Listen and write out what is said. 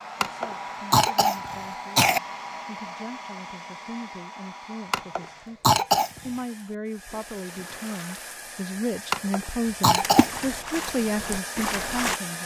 He could judge by his affinity and influence with his people, who might very properly be termed as rich and imposing, though strictly after the simple fashions